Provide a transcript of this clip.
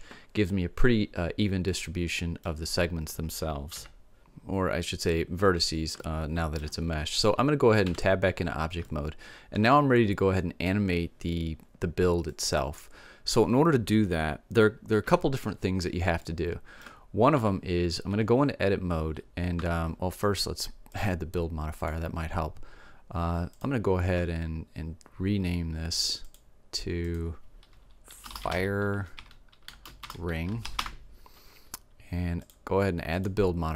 gives me a pretty even distribution of the segments themselves, or I should say vertices, now that it's a mesh. So I'm going to go ahead and tab back into object mode, and now I'm ready to go ahead and animate the build itself. So in order to do that, there are a couple different things that you have to do. One of them is I'm going to go into edit mode, and well, first let's add the build modifier. That might help. I'm going to go ahead and rename this to Fire Ring, and go ahead and add the build modifier.